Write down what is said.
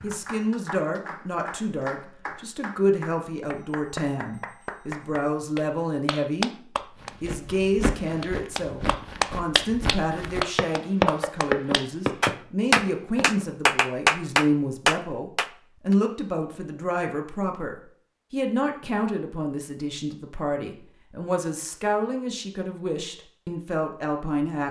His skin was dark, not too dark, just a good, healthy outdoor tan. His brows level and heavy, his gaze candor itself. Constance patted their shaggy, mouse-colored noses, made the acquaintance of the boy, whose name was Beppo, and looked about for the driver proper. He had not counted upon this addition to the party, and was as scowling as she could have wished in felt alpine hat